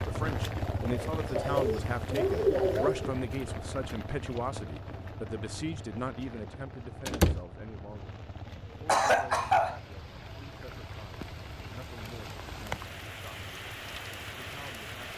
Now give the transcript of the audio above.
The French, when they saw that the town was half taken, rushed on the gates with such impetuosity that the besieged did not even attempt to defend themselves any longer.